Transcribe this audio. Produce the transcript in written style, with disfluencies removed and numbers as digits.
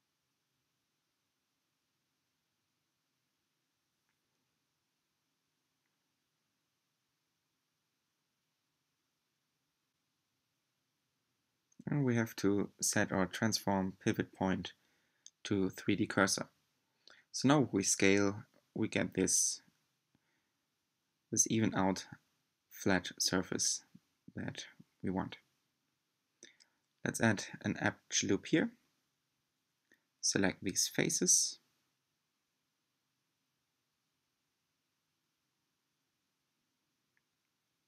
And we have to set our transform pivot point to 3D cursor. So now we scale, we get this even out flat surface that we want. Let's add an edge loop here. Select these faces.